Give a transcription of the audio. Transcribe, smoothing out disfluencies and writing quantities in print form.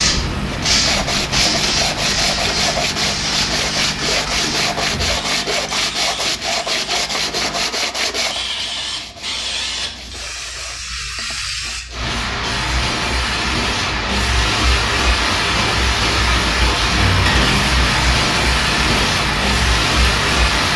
(no speech)